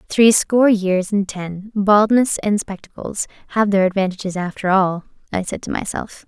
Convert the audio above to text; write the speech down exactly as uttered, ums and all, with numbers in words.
Three score years and ten, baldness and spectacles have their advantages after all, I said to myself.